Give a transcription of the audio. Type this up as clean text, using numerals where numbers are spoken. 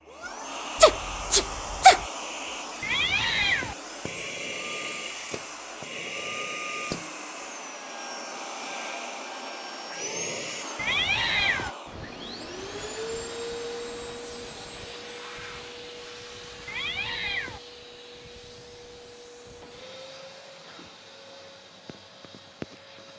(no speech)